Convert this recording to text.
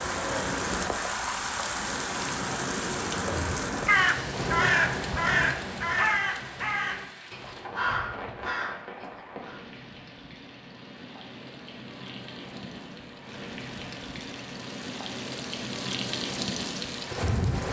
(no speech)